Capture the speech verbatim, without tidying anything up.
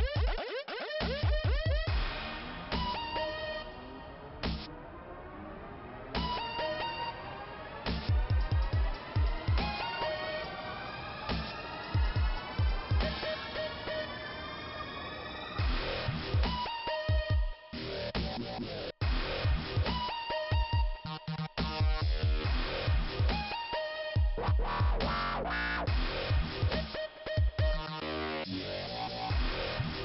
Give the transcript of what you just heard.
(no speech)